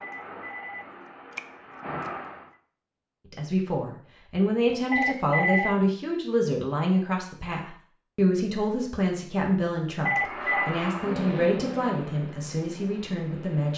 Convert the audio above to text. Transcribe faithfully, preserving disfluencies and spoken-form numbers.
as before, and when they attempted to follow, they found a huge lizard lying across the path. He told his plans to Cap'n Bill and Trot, and asked them to be ready to fly with him as soon as he returned with the magic